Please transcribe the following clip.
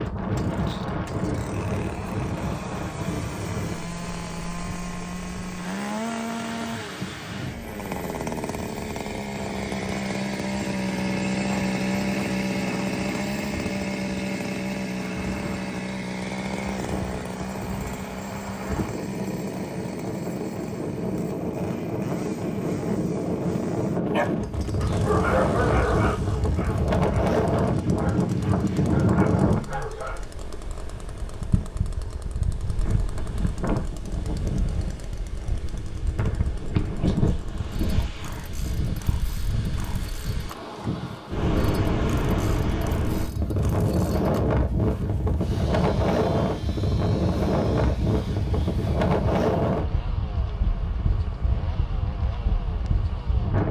(no speech)